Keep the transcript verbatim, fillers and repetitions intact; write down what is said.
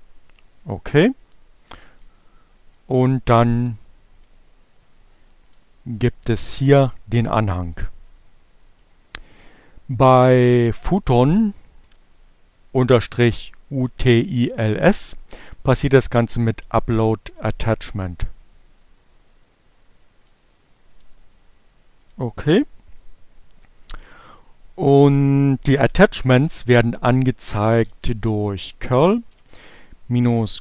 Okay. Und dann gibt es hier den Anhang. Bei Futon unterstrich U T I L S passiert das Ganze mit Upload Attachment. Okay. Und die Attachments werden angezeigt durch curl minus